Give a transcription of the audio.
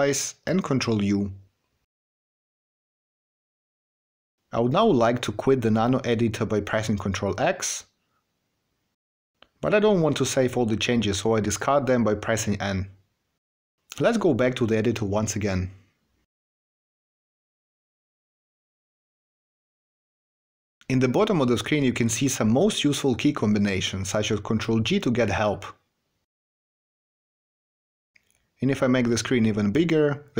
and Ctrl U. I would now like to quit the Nano editor by pressing Ctrl X, but I don't want to save all the changes, so I discard them by pressing N. Let's go back to the editor once again. In the bottom of the screen you can see some most useful key combinations, such as Ctrl G to get help. And if I make the screen even bigger,